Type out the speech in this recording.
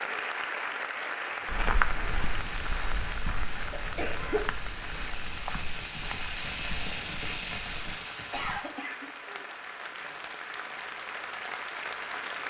(no speech)